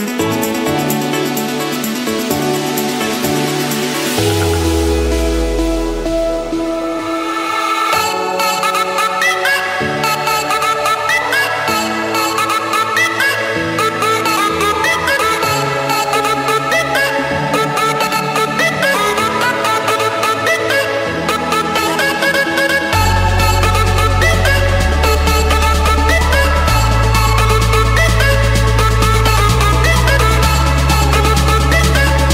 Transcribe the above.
(no speech)